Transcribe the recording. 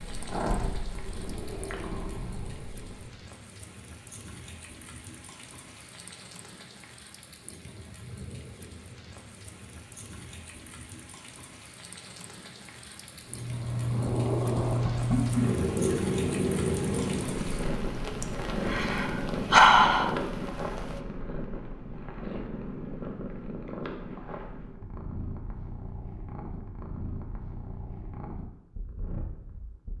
(no speech)